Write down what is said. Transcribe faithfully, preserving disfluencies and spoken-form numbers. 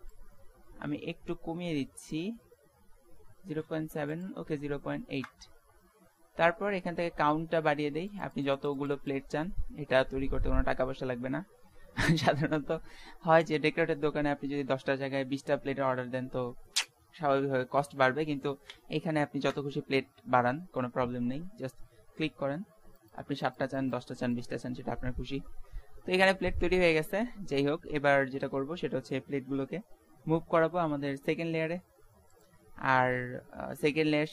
আমি একটু কমিয়ে দিচ্ছি zero point seven okay zero point eight তারপর এখান থেকে কাউন্টটা বাড়িয়ে দেই আপনি যতগুলো প্লেট চান এটা তৈরি করতে কোনো টাকা পয়সা লাগবে না সাধারণত হয় যে ডেকোরেটের দোকানে আপনি যদি দশটা জায়গায় বিশটা প্লেটের অর্ডার দেন তো স্বাভাবিকভাবে কস্ট বাড়বে কিন্তু এখানে আপনি যত খুশি প্লেট বাড়ান কোনো প্রবলেম নেই জাস্ট ক্লিক করেন আপনি সাতটা চান দশটা চান বিশটা চান সেটা আপনার খুশি তো এখানে প্লেট তৈরি হয়ে গেছে যাই হোক এবার যেটা করব সেটা হচ্ছে প্লেটগুলোকে মুভ করাবো আমাদের সেকেন্ড লেয়ারে আর সেকেন্ড লেয়ার